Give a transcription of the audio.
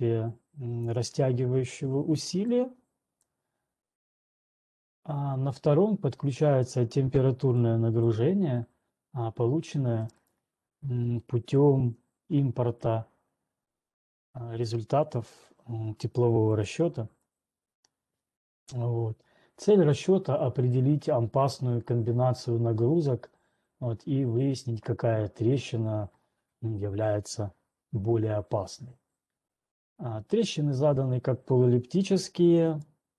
действия растягивающего усилия. А на втором подключается температурное нагружение, полученное путем импорта результатов теплового расчета. Вот. Цель расчета – определить ампасную комбинацию нагрузок и выяснить, какая трещина является более опасной. Трещины заданы как полуэллиптические,